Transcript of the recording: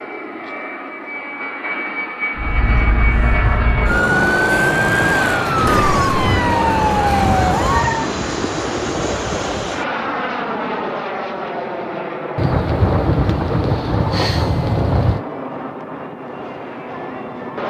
(no speech)